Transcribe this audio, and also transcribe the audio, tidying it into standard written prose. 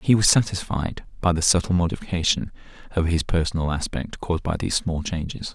He was satisfied by the subtle modification of his personal aspect caused by these small changes.